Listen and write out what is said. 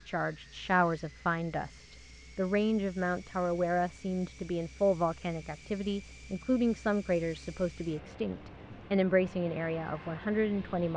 discharged showers of fine dust. The range of Mount Tarawera seemed to be in full volcanic activity, including some craters supposed to be extinct, and embracing an area of 120